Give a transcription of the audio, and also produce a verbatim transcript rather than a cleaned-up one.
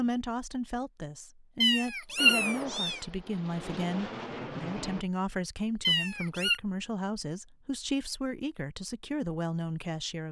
Clement Austin felt this, and yet he had no heart to begin life again. There tempting offers came to him from great commercial houses, whose chiefs were eager to secure the well-known cashier